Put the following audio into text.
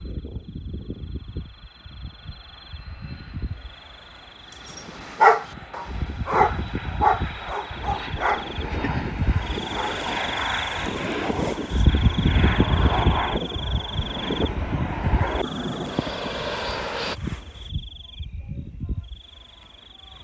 (no speech)